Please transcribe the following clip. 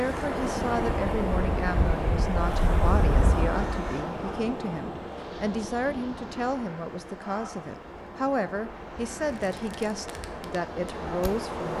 Therefore he saw that every morning Amnon was not in body as he ought to be. He came to him, and desired him to tell him what was the cause of it. However, he said that he guessed that it rose from